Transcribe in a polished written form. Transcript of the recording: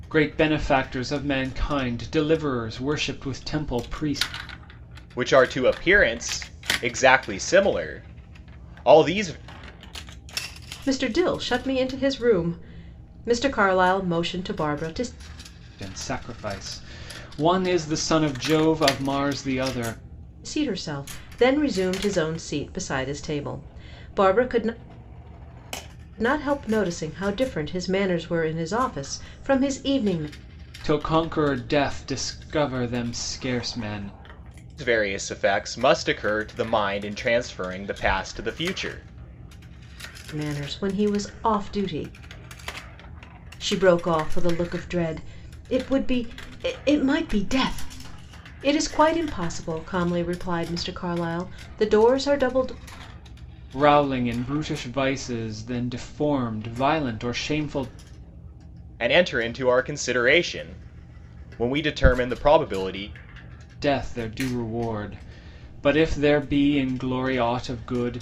Great benefactors of mankind, deliverers worshipped with temple priests, which are to appearance exactly similar. All these... Mr. Dill shut me into his room. Mr. Carlyle motioned to Barbara to... and sacrifice. One is the son of Jove, of Mars the other. Seat herself, then resumed his own seat beside his table. Barbara could not help noticing how different his manners were in his office from his evening. Till conqueror death discover them scarce men. Various effects must occur to the mind in transferring the past to the future. Manners when he was off duty. She broke off with a look of dread. It might be death. It is quite impossible, calmly replied Mr. Carlyle. The doors are doubled. Rowling in brutish vices, then deformed, violent, or shameful, and enter into our consideration when we determine the probability death their due reward. But if there be in glory aught of good,